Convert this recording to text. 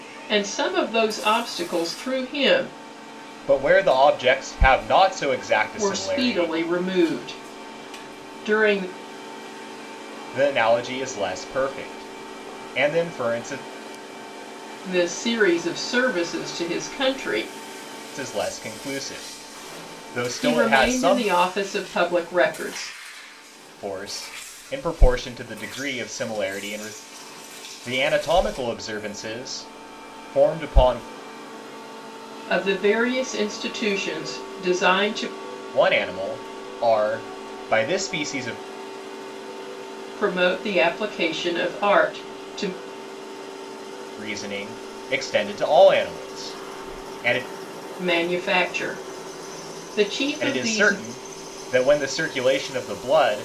and some of those obstacles through him, but where the objects have not so exact a similarity, were speedily removed. During the analogy is less perfect, and the inference of this series of services to his country is less conclusive, though still it has some in the office of public records force in proportion to the degree of similarity in the anatomical observances formed upon of the various institutions designed to one animal are, by this species of promote the application of art to reasoning extended to all animals, and it manufacture. The chief and of it is certain that when the circulation of the blood